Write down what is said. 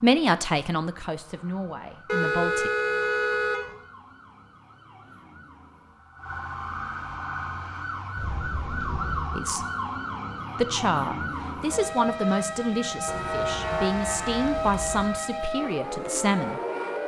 Many are taken on the coast of Norway in the Baltic. The char. This is one of the most delicious of fish, being esteemed by some superior to the salmon.